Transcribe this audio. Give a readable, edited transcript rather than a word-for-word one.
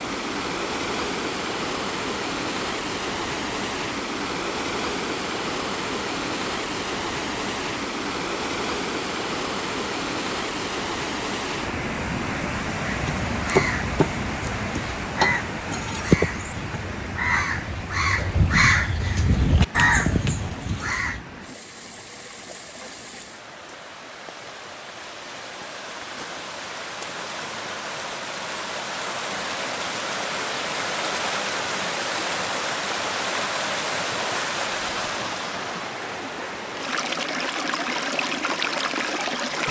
(no speech)